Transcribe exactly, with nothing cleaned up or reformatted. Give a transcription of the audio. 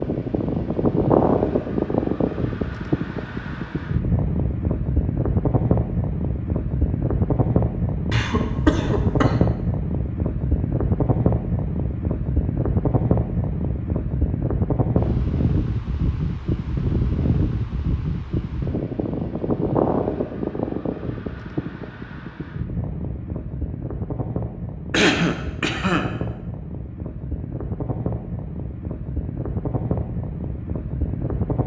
(no speech)